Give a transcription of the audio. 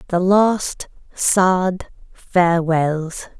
The Last Sad Farewells.